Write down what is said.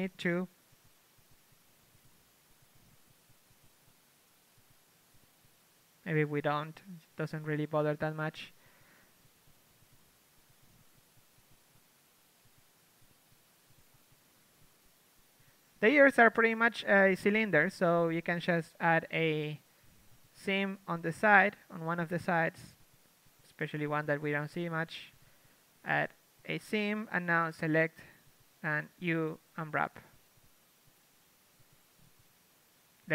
need to maybe we don't. It doesn't really bother that much. The ears are pretty much a cylinder, so you can just add a seam on the side, on one of the sides, especially one that we don't see much. Add a seam and now select and you unwrap.